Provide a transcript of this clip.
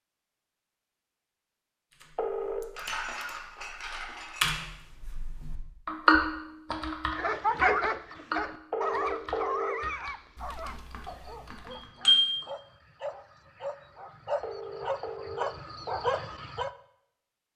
(no speech)